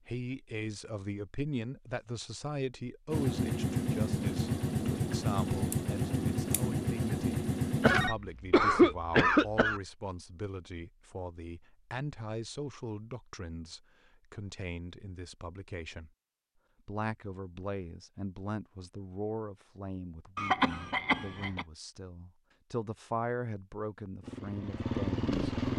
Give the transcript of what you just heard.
He is of the opinion that the society owes it to justice, for example, and to its own dignity, to publicly disavow all responsibility for the anti-social doctrines contained in this publication. Black over blaze, and blent was the roar of flame with weeping. The wind was still, till the fire had broken the frame of bones.